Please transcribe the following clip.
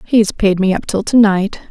He's paid me up till tonight.